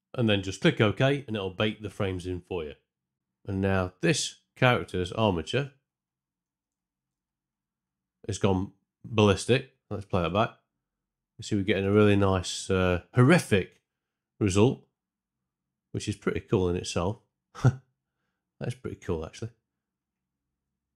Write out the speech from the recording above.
and then just click OK and it'll bake the frames in for you. And now this character's armature has gone ballistic. Let's play that back. You see we're getting a really nice horrific result, which is pretty cool in itself. That's pretty cool actually.